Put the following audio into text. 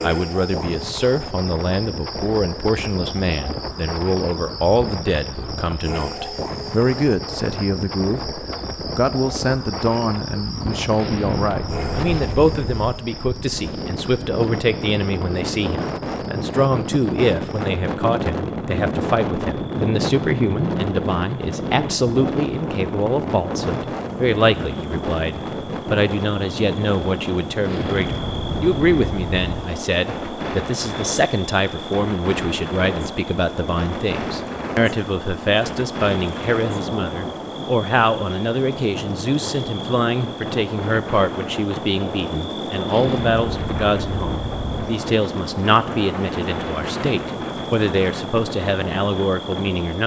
I would rather be a serf on the land of a poor and portionless man than rule over all the dead who have come to naught." "Very good," said he of the Grove. "God will send the dawn and we shall be all right." "I mean that both of them ought to be quick to see, and swift to overtake the enemy when they see him. And strong too if, when they have caught him, they have to fight with him. Then the superhuman and divine is absolutely incapable of falsehood." "Very likely," he replied, "but I do not as yet know what you would term the greater." "You agree with me, then," I said, "that this is the second type or form in which we should write and speak about divine things. Narrative of Hephaestus binding Hera his mother, or how on another occasion Zeus sent him flying for taking her part when she was being beaten, and all the battles of the gods in Homer. These tales must not be admitted into our state. Whether they are supposed to have an allegorical meaning or